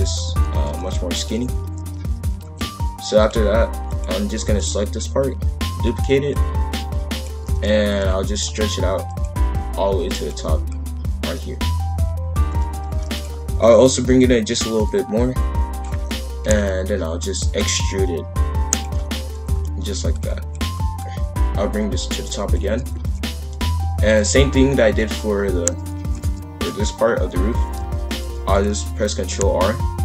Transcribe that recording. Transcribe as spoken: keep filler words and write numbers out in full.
is uh, much more skinny. So after that, I'm just gonna select this part, duplicate it, and I'll just stretch it out all the way to the top right here. I'll also bring it in just a little bit more, and then I'll just extrude it just like that. I'll bring this to the top again, and same thing that I did for the for this part of the roof. I'll just press Control R